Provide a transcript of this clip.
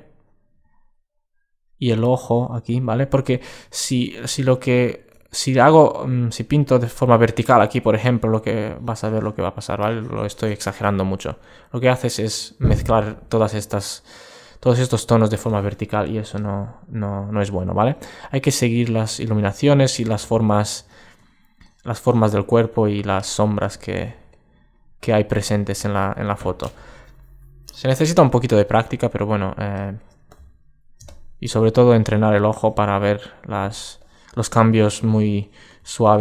y el ojo aquí, ¿vale? Porque si pinto de forma vertical aquí, por ejemplo, vas a ver lo que va a pasar, ¿vale? Lo estoy exagerando mucho. Lo que haces es mezclar todos estos tonos de forma vertical y eso no es bueno, ¿vale? Hay que seguir las iluminaciones y las formas del cuerpo y las sombras que hay presentes en la foto. Se necesita un poquito de práctica, pero bueno, y sobre todo entrenar el ojo para ver los cambios muy suaves